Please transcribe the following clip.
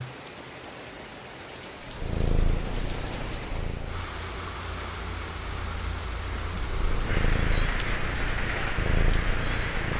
(no speech)